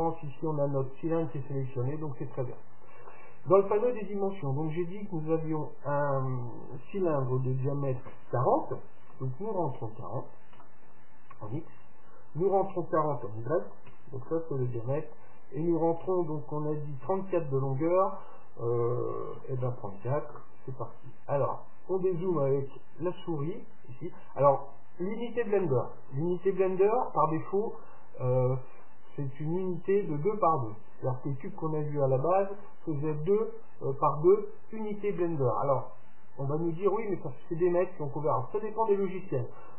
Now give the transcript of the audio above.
Ici, on a notre cylindre qui est sélectionné, donc c'est très bien. Dans le panneau des dimensions, donc j'ai dit que nous avions un cylindre de diamètre 40, donc nous rentrons 40 en X, nous rentrons 40 en Y, donc ça c'est le diamètre, et nous rentrons, donc on a dit 34 de longueur, et bien 34, c'est parti. Alors, on dézoome avec la souris, ici. Alors, l'unité Blender. L'unité Blender, par défaut, c'est une unité de 2 par 2. C'est-à-dire que les cubes qu'on a vus à la base faisaient 2 par 2 unités Blender. Alors, on va nous dire, oui, mais c'est des mecs qui ont couvert. Alors, ça dépend des logiciels.